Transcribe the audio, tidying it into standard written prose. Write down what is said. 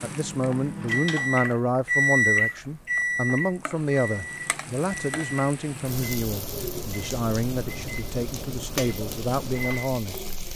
At this moment the wounded man arrived from one direction, and the monk from the other, the latter dismounting from his mule, and desiring that it should be taken to the stables without being unharnessed.